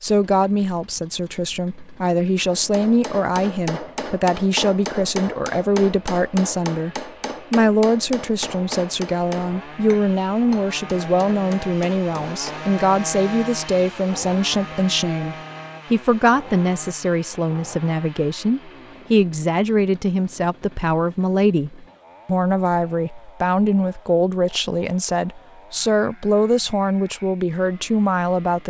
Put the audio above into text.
So God me help, said Sir Tristram, either he shall slay me or I him, but that he shall be christened or ever we depart in sunder. My lord Sir Tristram, said Sir Galleron, your renown and worship is well known through many realms, and God save you this day from sonship and shame. He forgot the necessary slowness of navigation. He exaggerated to himself the power of Milady, horn of ivory, bound in with gold richly, and said, Sir, blow this horn which will be heard 2 mile about